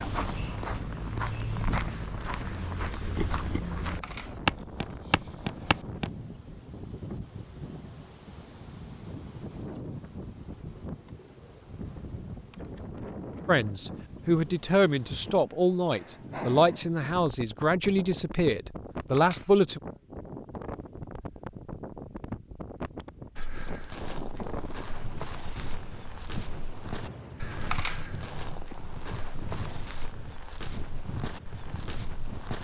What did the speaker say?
Friends, who had determined to stop all night. The lights in the houses gradually disappeared. The last bulletin.